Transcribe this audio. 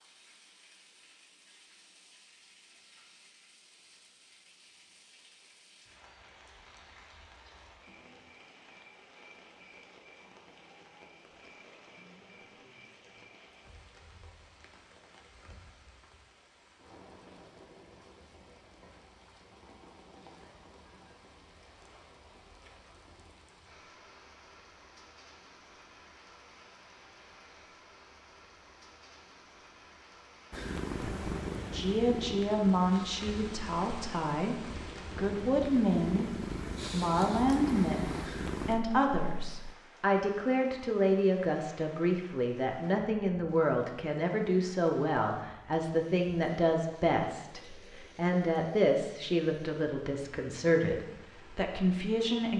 Jia Jia Manchu Tao Tai, Goodwood Min, Marland Min, and others. I declared to Lady Augusta briefly that nothing in the world can ever do so well as the thing that does best, and at this she looked a little disconcerted. That confusion